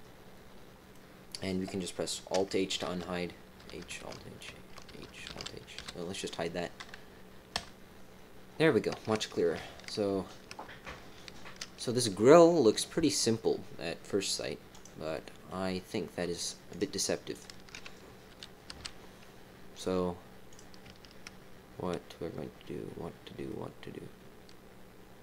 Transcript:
And we can just press Alt-H to unhide. H, Alt-H, H, Alt-H. So let's just hide that. There we go, much clearer. So this grill looks pretty simple at first sight, but I think that is a bit deceptive. So what we're going to do, what to do.